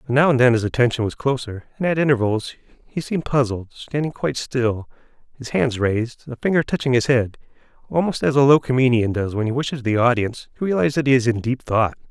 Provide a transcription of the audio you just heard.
Now and then his attention was closer, and at intervals he seemed puzzled, standing quite still, his hands raised, a finger touching his head, almost as a low comedian does when he wishes the audience to realize that he is in deep thought.